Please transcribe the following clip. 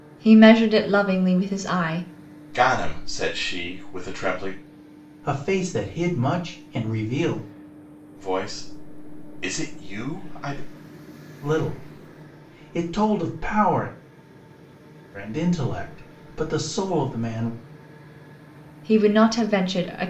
He measured it lovingly with his eye. "Got him," said she, with a trembling "a face that hid much and revealed" voice. "Is it you?" Little. It told of power and intellect, but the soul of the man. He would not have ventured a